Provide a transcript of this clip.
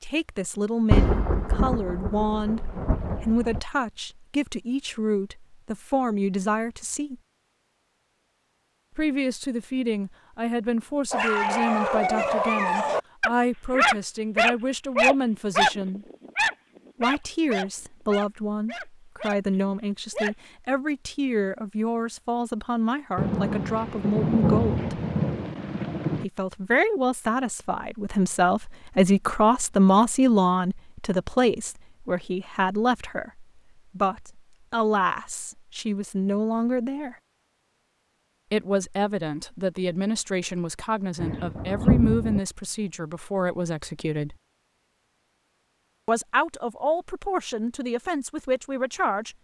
Take this little mini colored wand and with a touch, give to each root the form you desire to see. Previous to the feeding, I had been forcibly examined by Dr. Gannon, I protesting that I wished a woman physician. Why tears, beloved one? Cried the gnome anxiously. Every tear of yours falls upon my heart like a drop of molten gold. He felt very well satisfied with himself as he crossed the mossy lawn to the place where he had left her. But, alas, she was no longer there. It was evident that the administration was cognizant of every move in this procedure before it was executed. Was out of all proportion to the offense with which we were charged,